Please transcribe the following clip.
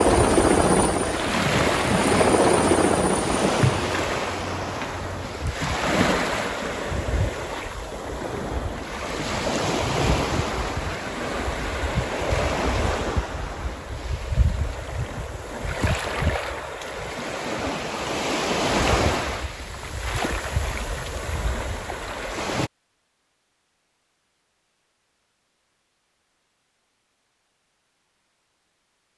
(no speech)